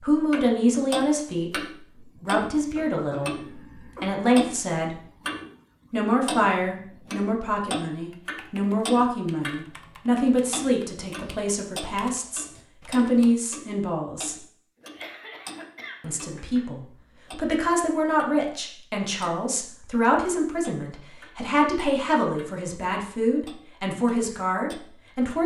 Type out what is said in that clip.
Pooh moved uneasily on his feet, rubbed his beard a little, and at length said, "No more fire, no more pocket money, no more walking money, nothing but sleep to take the place of repasts, companies, and balls." To the people, but because they were not rich, and Charles, throughout his imprisonment, had to pay heavily for his bad food and for his guard, and toward